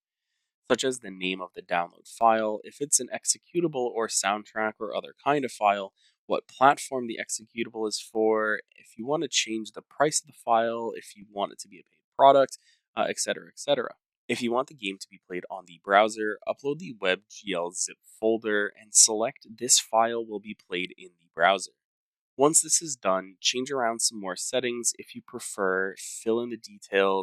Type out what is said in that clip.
such as the name of the download file, if it's an executable or soundtrack or other kind of file, what platform the executable is for, if you want to change the price of the file, if you want it to be a paid product, etc., etc. If you want the game to be played on the browser, upload the WebGL zip folder and select this file will be played in the browser. Once this is done, change around some more settings if you prefer, fill in the details,